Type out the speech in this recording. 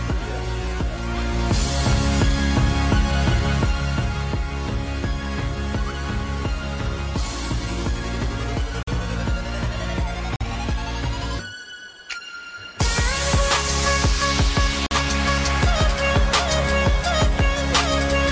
(no speech)